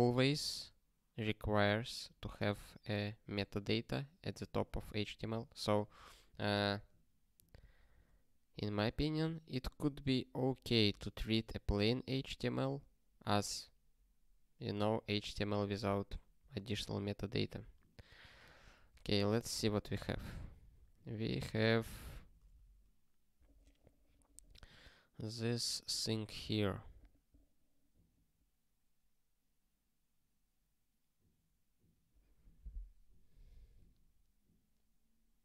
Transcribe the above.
always requires to have a metadata at the top of HTML. So in my opinion, it could be okay to treat a plain HTML as, you know, HTML without additional metadata. Okay, let's see what we have. We have this thing here.